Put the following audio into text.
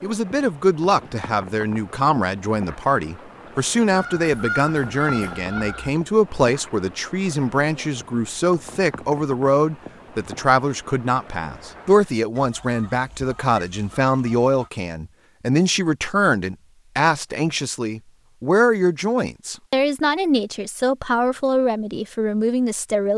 It was a bit of good luck to have their new comrade join the party, for soon after they had begun their journey again, they came to a place where the trees and branches grew so thick over the road that the travelers could not pass. Dorothy at once ran back to the cottage and found the oil can, and then she returned and asked anxiously, "Where are your joints?" There is not in nature so powerful a remedy for removing the sterility